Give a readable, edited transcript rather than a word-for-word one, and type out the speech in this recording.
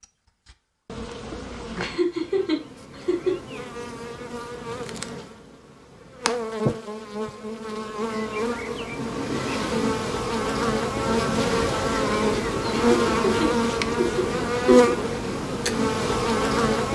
(no speech)